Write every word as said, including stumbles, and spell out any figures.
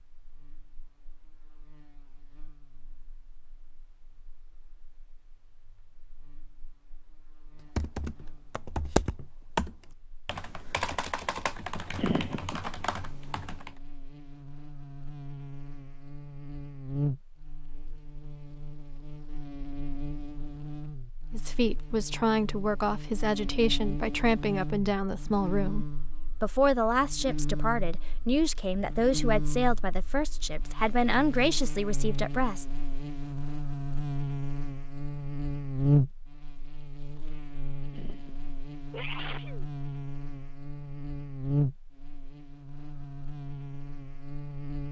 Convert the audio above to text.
His feet was trying to work off his agitation by tramping up and down the small room. Before the last ships departed, news came that those who had sailed by the first ships had been ungraciously received at Brest.